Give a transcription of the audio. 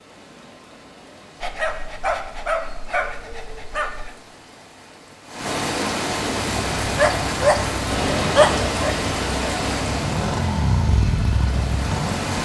(no speech)